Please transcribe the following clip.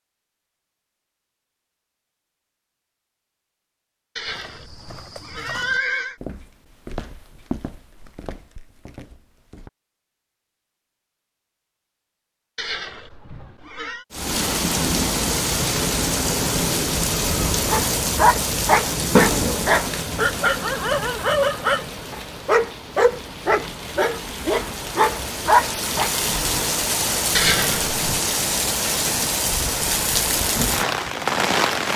(no speech)